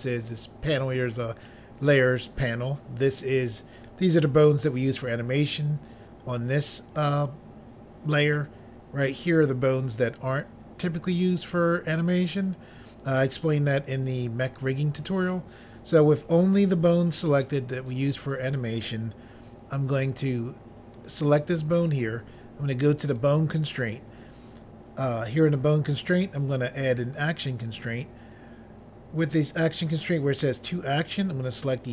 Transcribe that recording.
is this panel here is a layers panel. These are the bones that we use for animation on this layer. Right here are the bones that aren't typically used for animation. I explained that in the mech rigging tutorial. So with only the bones selected that we use for animation, I'm going to select this bone here. I'm going to go to the bone constraint. Here in the bone constraint, I'm going to add an action constraint. With this action constraint where it says to action, I'm going to select the